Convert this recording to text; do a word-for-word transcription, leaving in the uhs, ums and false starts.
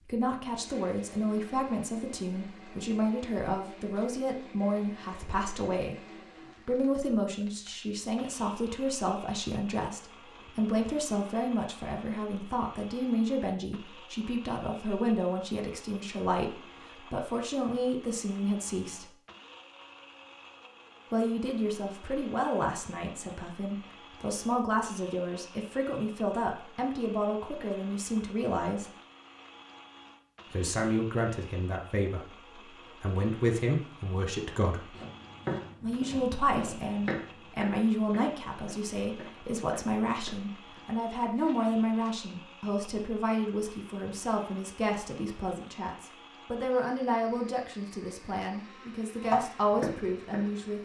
could not catch the words and only fragments of the tune, which reminded her of "the roseate morn hath passed away." Brimming with emotion, she sang it softly to herself as she undressed, and blamed herself very much for ever having thought that dear Major Benjy. She peeped out of her window when she had extinguished her light, but fortunately the singing had ceased. "Well, you did yourself pretty well last night," said Puffin. "Those small glasses of yours, if frequently filled up, empty a bottle quicker than you seem to realize." So Samuel granted him that favour, and went with him and worshipped God. "My usual twice, and and my usual nightcap, as you say, is what's my ration, and I've had no more than my ration." The host had provided whiskey for himself and his guest at these pleasant chats, but there were undeniable objections to this plan, because the guest always proved unusually